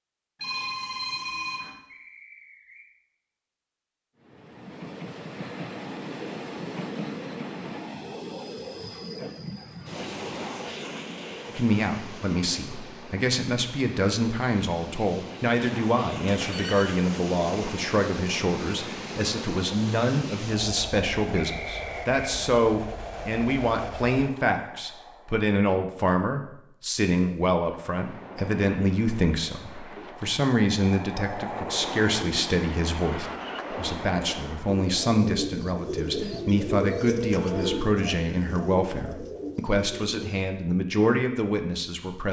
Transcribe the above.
Me out. Let me see. I guess it must be a dozen times all told. Neither do I, answered the guardian of the law with a shrug of his shoulders, as if it was none of his especial business. That's so, and we want plain facts, put in an old farmer, sitting well up front. Evidently you think so. For some reason, the detective could scarcely steady his voice. He was a bachelor with only some distant relatives, and he thought a good deal of his protégée and her welfare. The inquest was at hand, and the majority of the witnesses were present.